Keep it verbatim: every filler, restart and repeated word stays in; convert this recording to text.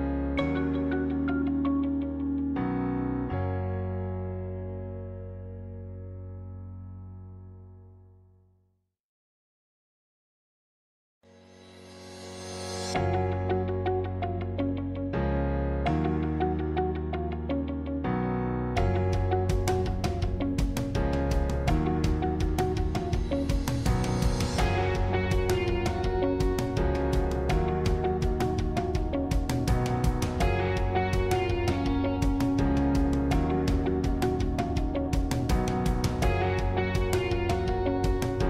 (no speech)